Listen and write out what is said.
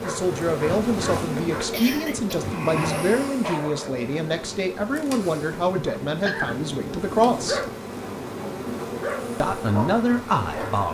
The soldier availed himself of the expedient suggested by this very ingenious lady, and next day everyone wondered how a dead man had found his way to the cross. Got another eye, Bob.